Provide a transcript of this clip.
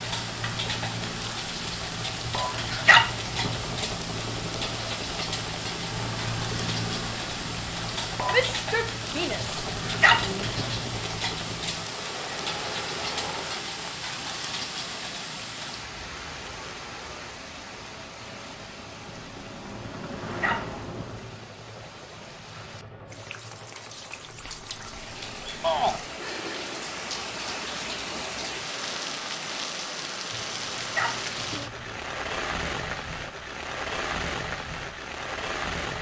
Mr. Venus.